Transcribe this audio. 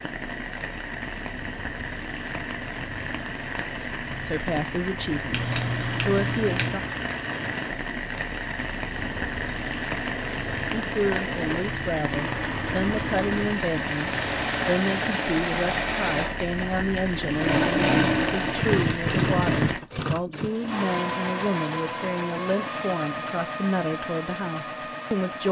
surpasses achievement, or he is strong. He firms in loose gravel, then the cut in the embankment, then they can see the wrecked car standing on the engine around the base of a tree near the water, while 2 men and a woman were carrying a limp form across the meadow toward the house. With